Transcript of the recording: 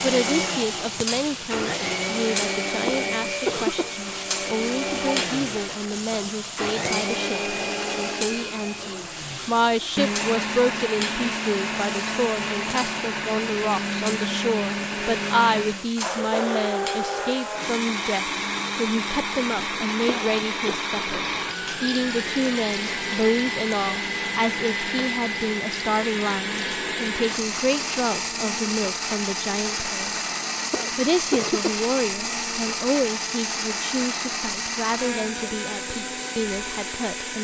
But Odysseus of the many counsels knew that the giant asked a question only to bring evil on the men who stayed by the ship, and so he answered: "My ship was broken in pieces by the sword and cast upon the rocks on the shore, but I with these my men escaped from death." So he cut them up and made ready his supper, feeding the two men, bones and all, as if he had been a starving lamb, and taking great draughts of the milk from the giant pail. Odysseus was a warrior, and always he would choose to fight rather than to be at peace. Venus had put an